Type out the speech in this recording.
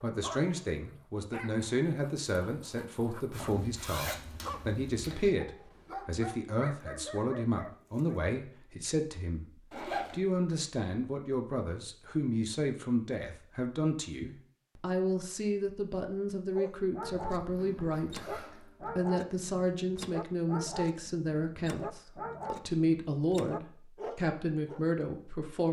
But the strange thing was that no sooner had the servant set forth to perform his task than he disappeared, as if the earth had swallowed him up. On the way, it said to him, "Do you understand what your brothers, whom you saved from death, have done to you?" "I will see that the buttons of the recruits are properly bright, and that the sergeants make no mistakes in their accounts. To meet a lord, Captain McMurdo performed